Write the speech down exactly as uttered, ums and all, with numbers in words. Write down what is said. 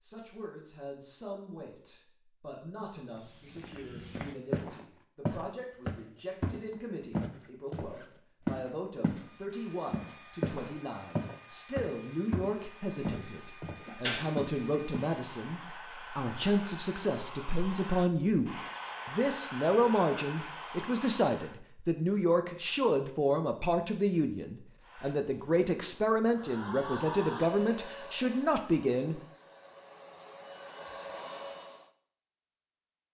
Such words had some weight, but not enough to secure unanimity. The project was rejected in committee, April twelfth, by a vote of thirty-one to twenty-nine. Still, New York hesitated, and Hamilton wrote to Madison, "Our chance of success depends upon you." This narrow margin, it was decided that New York should form a part of the Union, and that the great experiment in representative government should not begin